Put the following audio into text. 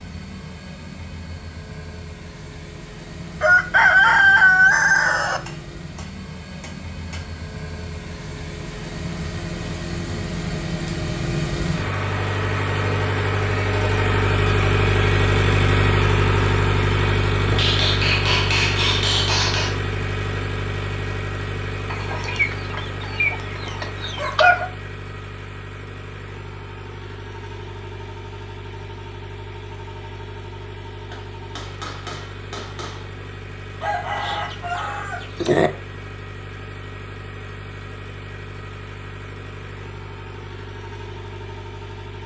(no speech)